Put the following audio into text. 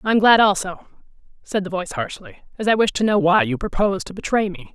"I'm glad also," said the voice harshly, "as I wish to know why you propose to betray me."